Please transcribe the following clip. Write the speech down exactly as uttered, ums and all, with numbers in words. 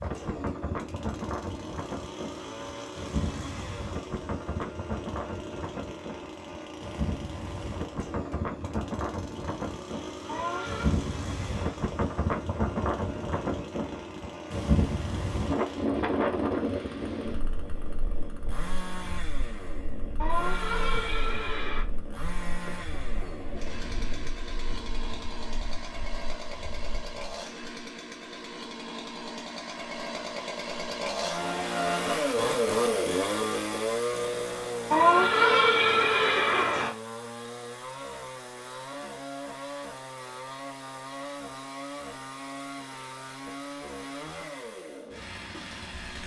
(no speech)